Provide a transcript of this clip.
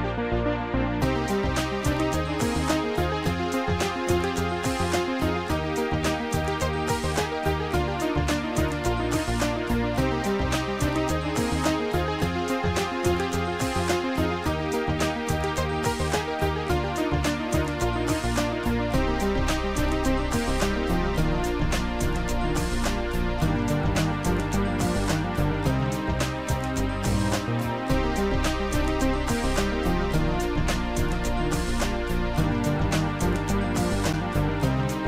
(no speech)